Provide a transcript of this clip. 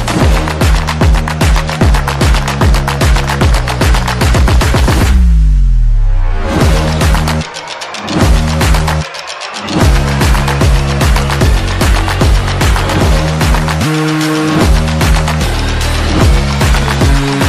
(no speech)